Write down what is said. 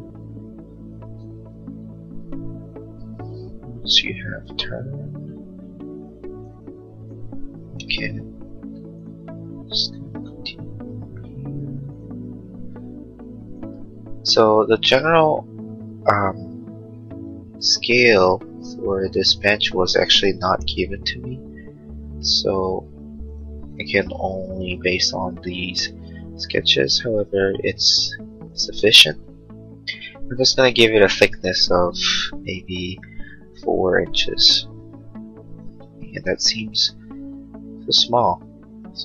So you have turn. Okay. Just gonna continue here. So the general scale for this bench was actually not given to me, so I can only base on these sketches. However, it's sufficient. I'm just gonna give it a thickness of maybe 4 inches, and that seems too small.